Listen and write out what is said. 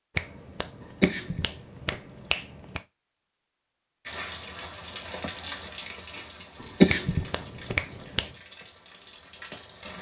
(no speech)